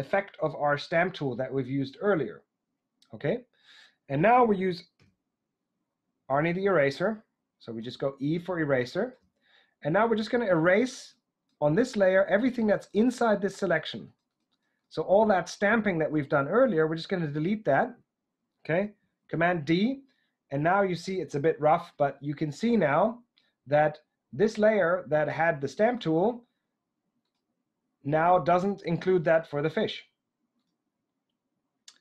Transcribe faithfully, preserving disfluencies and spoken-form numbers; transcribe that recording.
effect of our stamp tool that we've used earlier. Okay, and now we use Arnie the eraser. So we just go E for eraser. And now we're just going to erase on this layer everything that's inside this selection. So all that stamping that we've done earlier, we're just going to delete that. Okay, Command D. And now you see it's a bit rough, but you can see now that this layer that had the stamp tool now doesn't include that for the fish.